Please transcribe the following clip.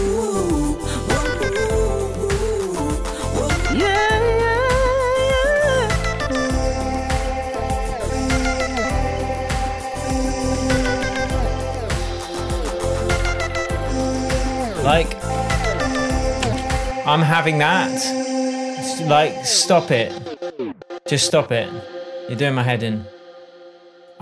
Like, I'm having that. Like, stop it. Just stop it. You're doing my head in.